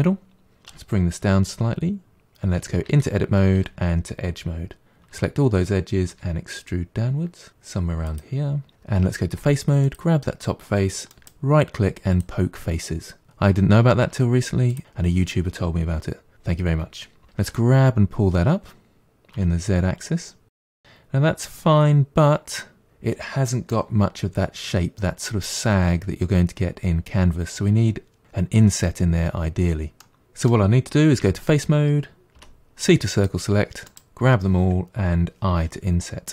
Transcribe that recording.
Let's bring this down slightly and let's go into edit mode and to edge mode. Select all those edges and extrude downwards, somewhere around here. And let's go to face mode, grab that top face, right click and poke faces. I didn't know about that till recently and a YouTuber told me about it. Thank you very much. Let's grab and pull that up in the Z axis. Now that's fine, but it hasn't got much of that shape, that sort of sag that you're going to get in Canvas. So we need an inset in there ideally. So what I need to do is go to face mode, C to circle select, grab them all and I to inset.